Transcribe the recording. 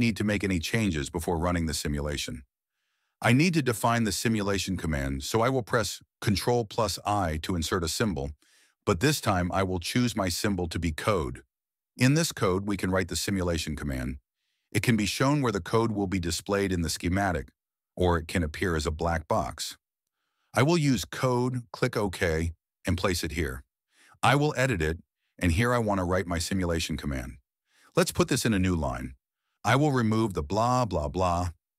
need to make any changes before running the simulation. I need to define the simulation command, so I will press Ctrl+I to insert a symbol, but this time I will choose my symbol to be code. In this code, we can write the simulation command. It can be shown where the code will be displayed in the schematic, or it can appear as a black box. I will use code, click OK, and place it here. I will edit it, and here I want to write my simulation command. Let's put this in a new line. I will remove the blah, blah, blah,